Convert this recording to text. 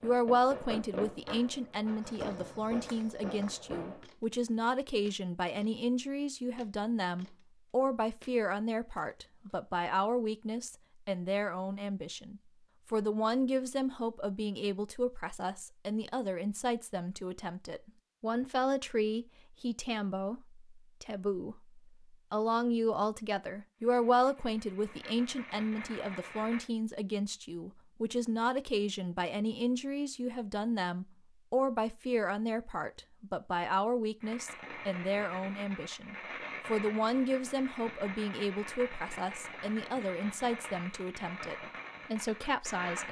You are well acquainted with the ancient enmity of the Florentines against you, which is not occasioned by any injuries you have done them, or by fear on their part, but by our weakness and their own ambition. For the one gives them hope of being able to oppress us, and the other incites them to attempt it. One fell a tree, he taboo, along you altogether. You are well acquainted with the ancient enmity of the Florentines against you, which is not occasioned by any injuries you have done them, or by fear on their part, but by our weakness and their own ambition. For the one gives them hope of being able to oppress us, and the other incites them to attempt it. And so capsize